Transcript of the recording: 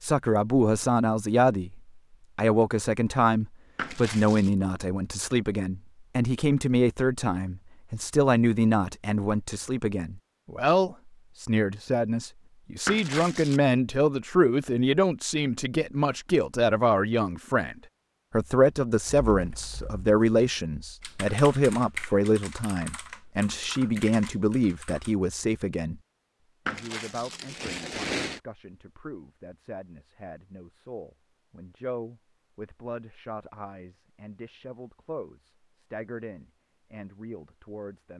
Sakr Abu Hassan al-Ziyadi. I awoke a second time, but knowing thee not, I went to sleep again. And he came to me a third time, and still I knew thee not, and went to sleep again. Well, sneered Sadness, you see drunken men tell the truth, and you don't seem to get much guilt out of our young friend. Her threat of the severance of their relations had held him up for a little time, and she began to believe that he was safe again. And he was about entering upon a discussion to prove that Sadness had no soul, when Joe, with bloodshot eyes and disheveled clothes, staggered in and reeled towards them.